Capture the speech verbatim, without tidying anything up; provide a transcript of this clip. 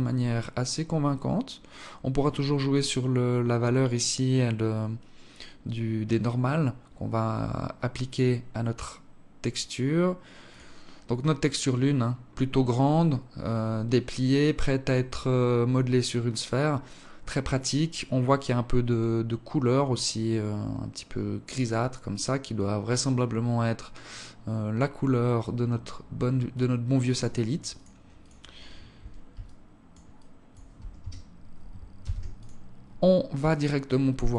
de manière assez convaincante. On pourra toujours jouer sur le, la valeur ici le, du, des normales qu'on va appliquer à notre texture. Donc notre texture lune, hein, plutôt grande, euh, dépliée, prête à être euh, modelée sur une sphère, très pratique. On voit qu'il y a un peu de, de couleur aussi, euh, un petit peu grisâtre comme ça, qui doit vraisemblablement être euh, la couleur de notre, bonne, de notre bon vieux satellite. On va directement pouvoir